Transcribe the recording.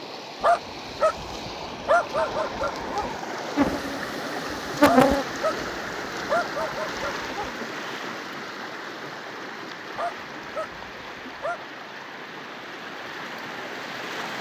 (no speech)